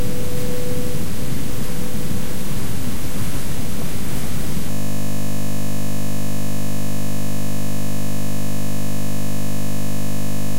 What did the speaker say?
(no speech)